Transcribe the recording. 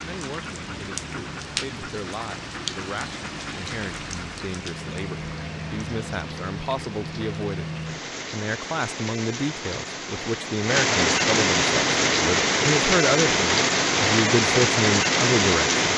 Many workers find it is their lives, irrational, inherent in dangerous labor. These mishaps are impossible to be avoided, and they are classed among the details with which the Americans trouble themselves with. We have heard other things of your good fortune in other directions.